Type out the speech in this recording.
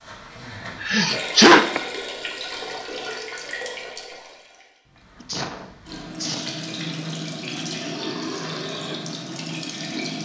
(no speech)